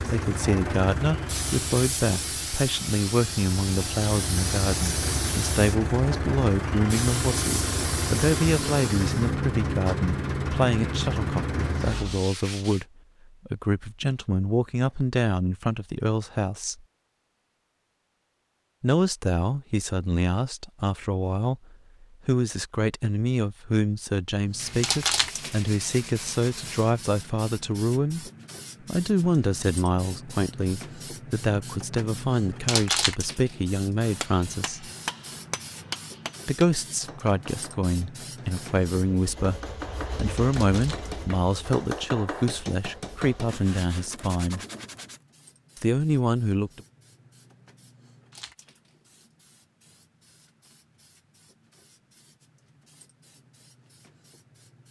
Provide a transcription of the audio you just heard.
They could see a gardener with bowed back, patiently working among the flowers in the garden, and stable boys below grooming the horses, a bevy of ladies in the privy garden playing at shuttlecock with battledores of wood, a group of gentlemen walking up and down in front of the Earl's house. "Knowest thou," he suddenly asked, after a while, "who is this great enemy of whom Sir James speaketh, and who seeketh so to drive thy father to ruin?" "I do wonder," said Myles, quaintly, "that thou couldst ever find the courage to bespeak a young maid, Francis." "The ghosts!" cried Gascoyne, in a quavering whisper, and for a moment Myles felt the chill of goose-flesh creep up and down his spine. The only one who looked